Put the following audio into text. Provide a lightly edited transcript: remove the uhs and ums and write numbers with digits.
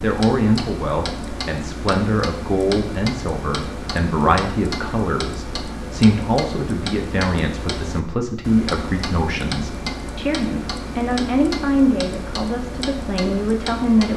Their oriental wealth and splendor of gold and silver and variety of colors seemed also to be at variance with the simplicity of Greek notions. Cheered him, and on any fine day that called us to the plain we would tell him that it